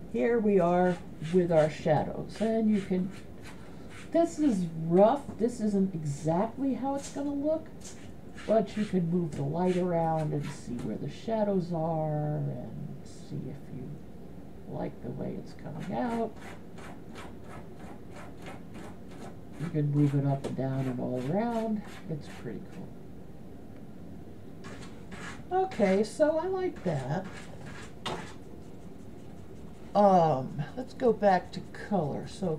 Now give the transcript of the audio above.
Here we are with our shadows, and you can, this is rough, this isn't exactly how it's going to look, but you can move the light around and see where the shadows are and see if you like the way it's coming out. You can move it up and down and all around. It's pretty cool. Okay, so I like that. Let's go back to color. So